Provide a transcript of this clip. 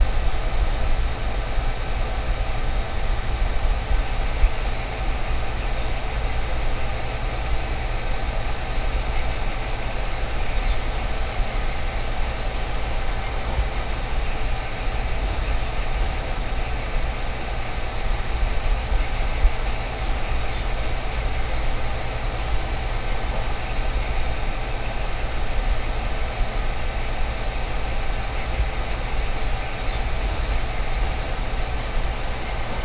(no speech)